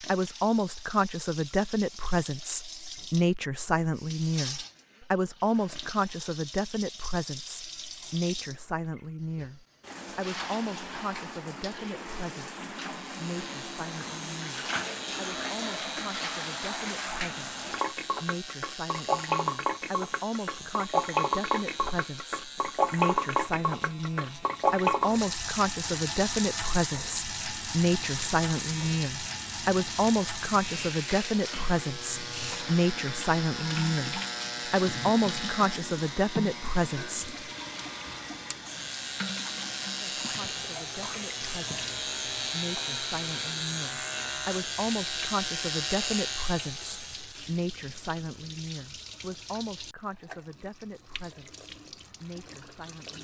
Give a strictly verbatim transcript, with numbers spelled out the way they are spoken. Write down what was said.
I was almost conscious of a definite presence, nature silently near. I was almost conscious of a definite presence, nature silently near. I was almost conscious of a definite presence, nature silently near. I was almost conscious of a definite presence, nature silently near. I was almost conscious of a definite presence, nature silently near. I was almost conscious of a definite presence, nature silently near. I was almost conscious of a definite presence, nature silently near. I was almost conscious of a definite presence. Conscious of a definite presence, nature silently near. I was almost conscious of a definite presence, nature silently near. I was almost conscious of a definite presence, nature silently